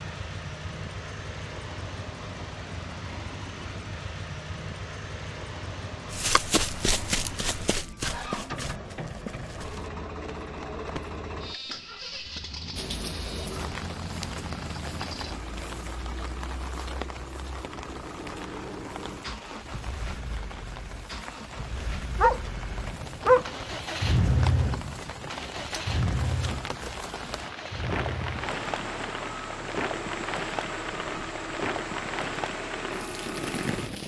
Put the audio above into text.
(no speech)